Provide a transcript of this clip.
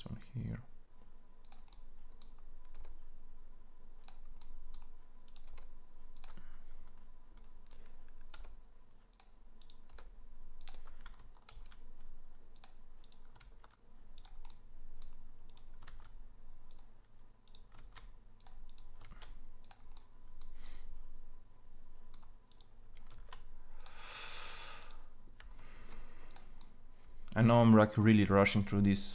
one here. I know I'm like really rushing through this